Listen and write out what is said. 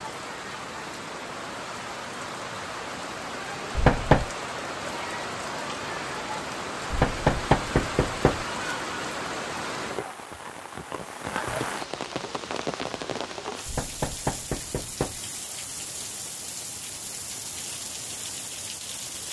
(no speech)